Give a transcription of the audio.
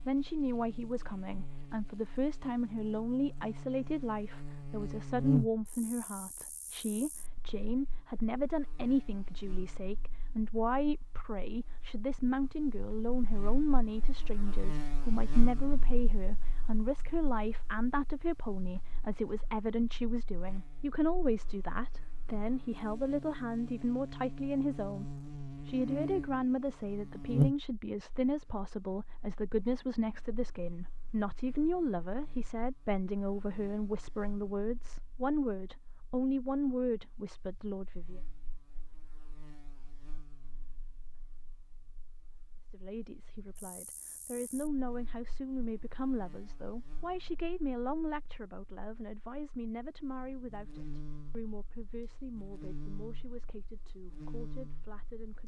Then she knew why he was coming, and for the first time in her lonely, isolated life, there was a sudden warmth in her heart. She, Jane, had never done anything for Julie's sake, and why, pray, should this mountain girl loan her own money to strangers who might never repay her, and risk her life and that of her pony, as it was evident she was doing? "You can always do that." Then he held the little hand even more tightly in his own. She had heard her grandmother say that the peeling should be as thin as possible, as the goodness was next to the skin. "Not even your lover?" he said, bending over her and whispering the words. "One word, only one word," whispered Lord Vivian. "Of ladies," he replied. "There is no knowing how soon we may become lovers, though. Why, she gave me a long lecture about love, and advised me never to marry without it." Grew more perversely morbid the more she was catered to, courted, flattered, and